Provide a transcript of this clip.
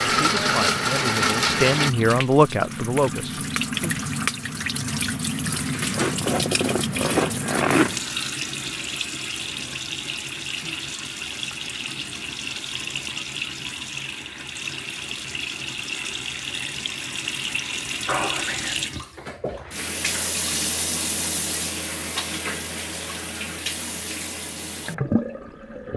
Keep it quiet, individual standing here on the lookout for the locust.